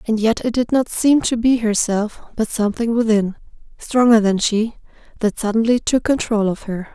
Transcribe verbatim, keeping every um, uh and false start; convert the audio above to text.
And yet it did not seem to be herself, but something within, stronger than she, that suddenly took control of her.